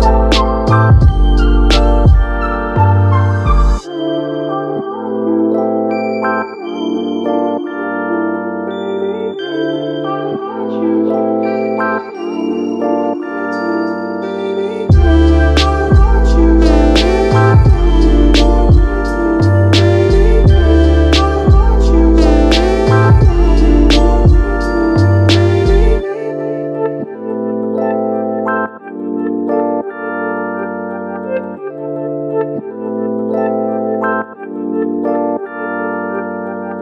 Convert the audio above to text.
(no speech)